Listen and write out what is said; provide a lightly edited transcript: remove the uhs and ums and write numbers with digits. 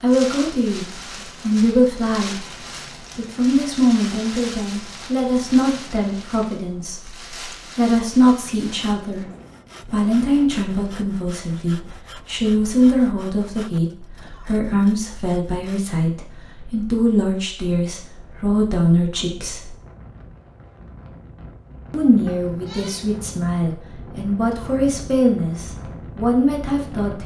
I will go to you, and we will fly. But from this moment until then, let us not tempt Providence. Let us not see each other. Valentine trembled convulsively. She loosened her hold of the gate. Her arms fell by her side, and 2 large tears rolled down her cheeks. Drew near with his sweet smile, and but for his paleness, one might have thought